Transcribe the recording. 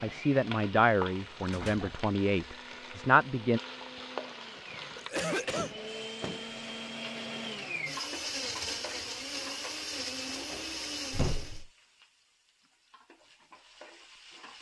I see that my diary for November 28th does not begin.